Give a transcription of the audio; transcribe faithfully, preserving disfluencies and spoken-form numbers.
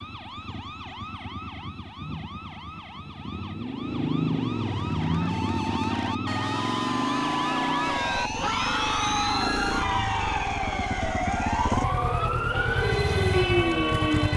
(no speech)